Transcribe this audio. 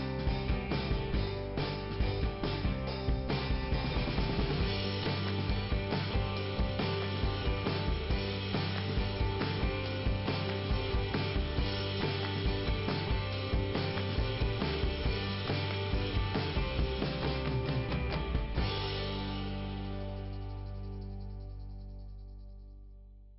(no speech)